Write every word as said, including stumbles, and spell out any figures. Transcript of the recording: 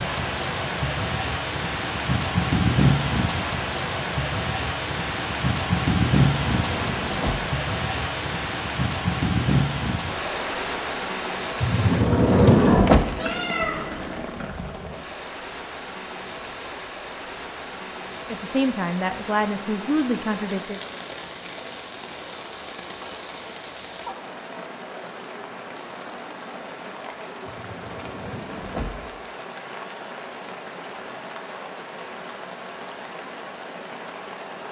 At the same time, that gladness was rudely contradicted.